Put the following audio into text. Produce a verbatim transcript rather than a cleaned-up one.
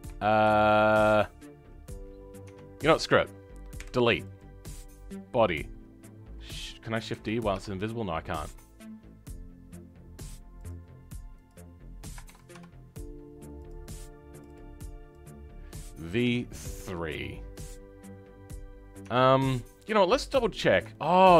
Uh, you know what? Screw it. Delete. Body. Sh can I shift D while it's invisible? No, I can't. V three. Um, you know what? Let's double check. Oh,